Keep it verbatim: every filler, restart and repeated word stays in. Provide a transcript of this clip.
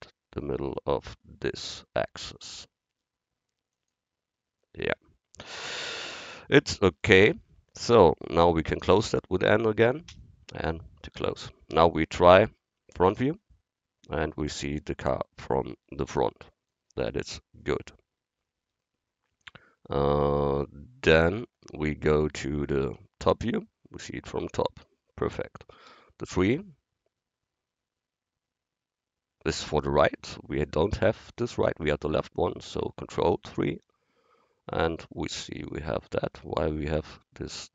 the middle of this axis. Yeah, it's okay. So now we can close that with N again, and to close. Now we try front view, and we see the car from the front. That is good. Uh, then we go to the top view. We see it from top. Perfect. The tree. This is for the right. We don't have this right. We have the left one. So control three. And we see we have that. Why we have this